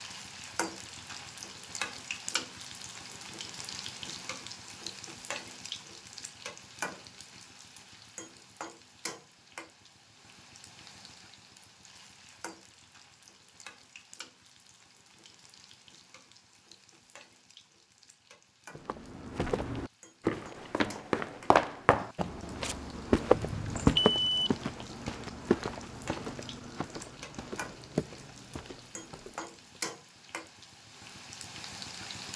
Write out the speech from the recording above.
(no speech)